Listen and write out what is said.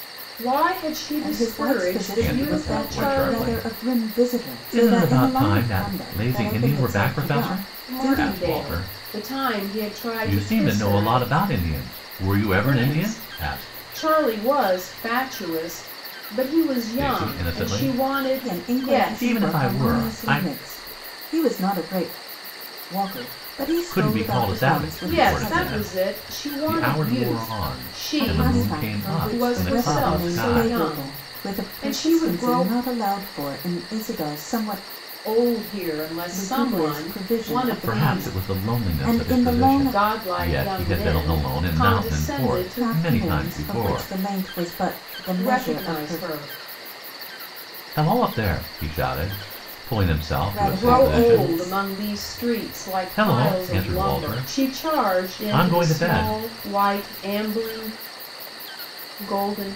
Why had she discouraged the beautiful child of grim visitors? Isn't it about time that lazy Indians were back, Professor? Asked Walter. The time he had tried. You seem to know a lot about Indians. Were you ever an Indian? Asked. Charlie was fatuous, but he was young, and she wanted an English. Yes, even if I were, he was not a great walker. But he couldn't be called a savage. Yes, that was it. She wanted the hours wore on, she, and the moon came up, was herself so young, and she would grow not allowed for in Isabel's somewhat old here unless someone wanted to. Perhaps it was the loneliness of his position. Godlike yet he had been alone in mountain and forest many times before. The length was but the measure of her. Hello up there, he shouted, pulling himself to a position. Old among these streets like piles of lumber. Walter. She charged into the small, white, ambling, golden